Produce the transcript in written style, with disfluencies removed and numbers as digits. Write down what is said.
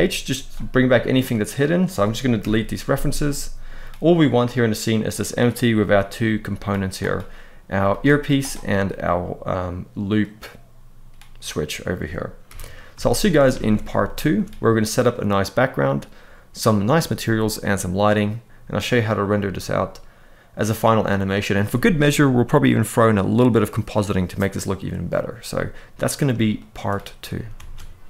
Just bring back anything that's hidden. So I'm just going to delete these references. All we want here in the scene is this empty with our two components here, our earpiece and our loop switch over here. So I'll see you guys in part 2, where we're going to set up a nice background, some nice materials and some lighting, and I'll show you how to render this out as a final animation. And for good measure, we'll probably even throw in a little bit of compositing to make this look even better. So that's going to be part 2.